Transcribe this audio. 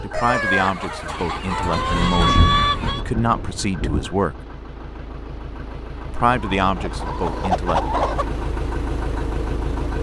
Deprived of the objects of both intellect and emotion, he could not proceed to his work. Deprived of the objects of both intellect